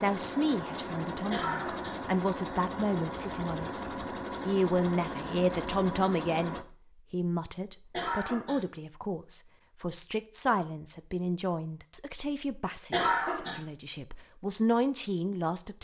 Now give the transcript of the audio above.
Now Smee had found the tom-tom, and was at that moment sitting on it. "You will never hear the tom-tom again," he muttered, but inaudibly of course, for strict silence had been enjoined. "Octavia Bassett," said her ladyship, "was 19 last October.